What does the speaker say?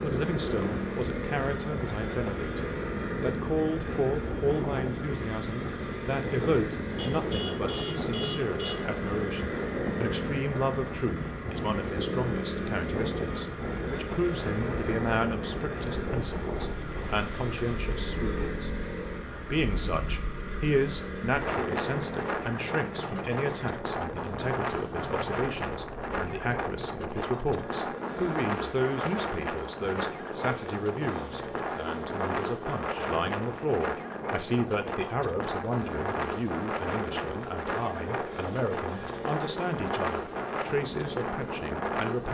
But Livingstone was a character that I venerate, that called forth all my enthusiasm, that evoked nothing but sincerest admiration. An extreme love of truth is one of his strongest characteristics, which proves him to be a man of strictest principles and conscientious scruples. Being such, he is naturally sensitive and shrinks from any attacks on the integrity of his observations and the accuracy of his reports. Who reads those newspapers, those Saturday reviews, and numbers of Punch lying on the floor? I see that the Arabs are wondering that you, an Englishman, and I, an American, understand each other. Traces of patching and repair